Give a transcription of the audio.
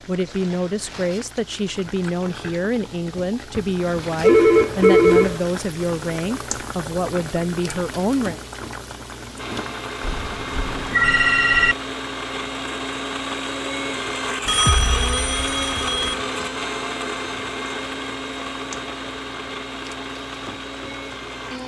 Would it be no disgrace that she should be known here in England to be your wife, and that none of those of your rank, of what would then be her own rank,